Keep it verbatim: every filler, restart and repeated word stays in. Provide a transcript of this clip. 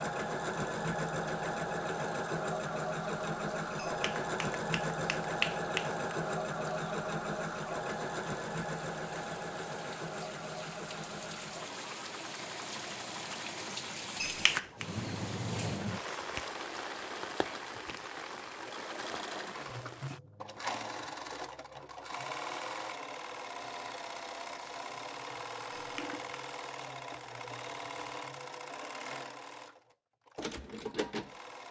(no speech)